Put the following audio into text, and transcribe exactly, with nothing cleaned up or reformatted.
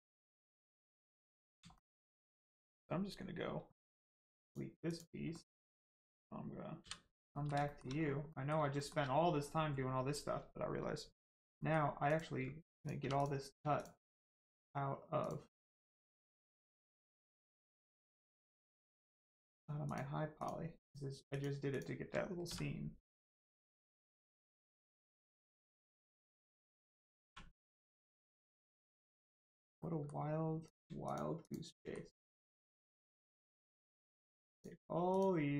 I'm just going to go delete this piece. I'm going to come back to you. I know I just spent all this time doing all this stuff, but I realized now I actually going to get all this cut out of out of my high poly. This, I just did it to get that little scene. What a wild, wild goose chase. Take all these.